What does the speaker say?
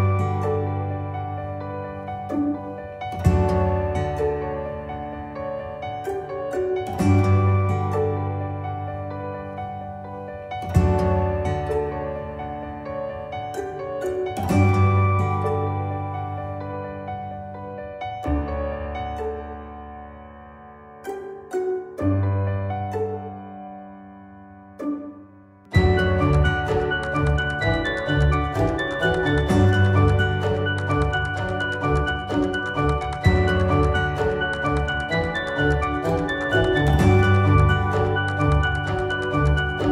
(no speech)